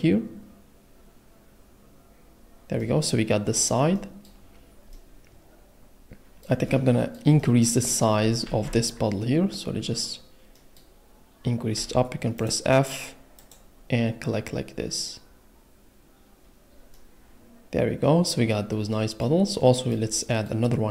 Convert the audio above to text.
Q. There we go. So we got the side. I think I'm gonna increase the size of this puddle here. So let's just increase it up. You can press F and collect like this. There we go. So we got those nice puddles. Also, let's add another one